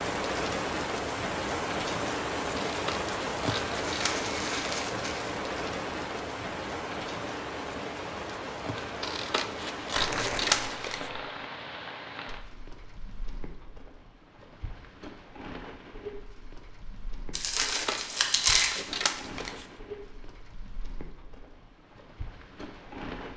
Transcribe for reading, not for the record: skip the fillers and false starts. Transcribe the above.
(no speech)